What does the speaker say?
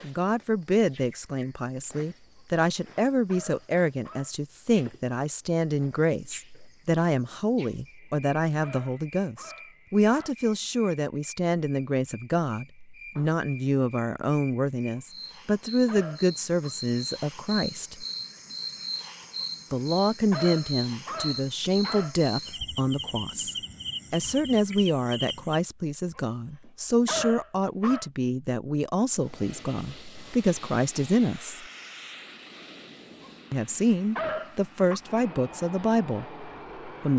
"God forbid," they exclaimed piously, "that I should ever be so arrogant as to think that I stand in grace, that I am holy, or that I have the Holy Ghost." We ought to feel sure that we stand in the grace of God, not in view of our own worthiness, but through the good services of Christ. The law condemned him to the shameful death on the cross. As certain as we are that Christ pleases God, so sure ought we to be that we also please God, because Christ is in us. We have seen the first 5 books of the Bible, from